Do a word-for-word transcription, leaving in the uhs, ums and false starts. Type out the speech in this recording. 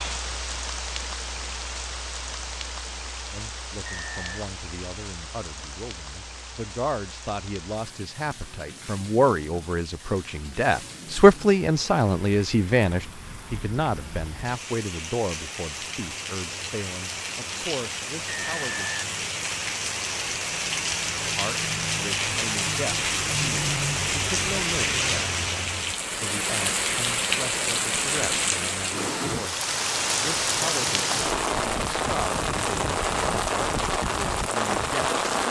And looking from one to the other in utter bewilderment, the guards thought he had lost his appetite from worry over his approaching death. Swiftly and silently as he vanished, he could not have been halfway to the door before the thief urged Phelan, "Of course, this cowardly heart is only death." He took no notice of that, so he asked unexpressed like a threat from the man's voice. "This cowardly heart is starved,